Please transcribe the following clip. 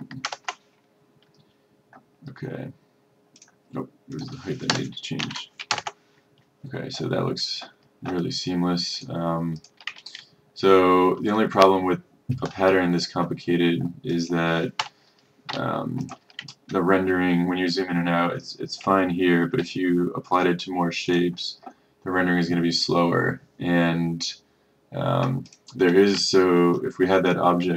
Okay. Nope, it was the height that needed to change. Okay, so that looks really seamless. So the only problem with a pattern this complicated is that the rendering, when you zoom in and out, it's fine here, but if you applied it to more shapes, the rendering is going to be slower. And so if we had that object